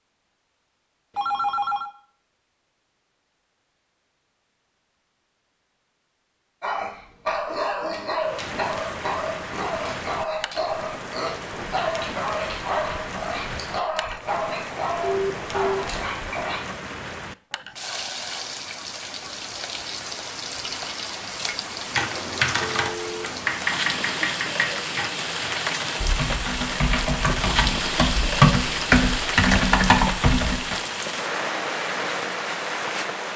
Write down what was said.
(no speech)